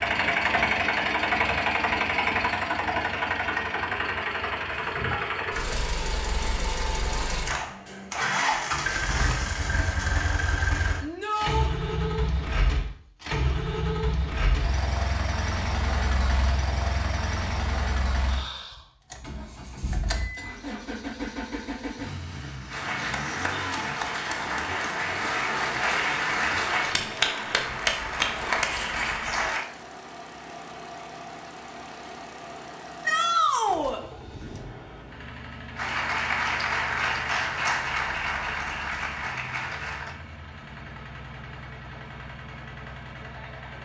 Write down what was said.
(no speech)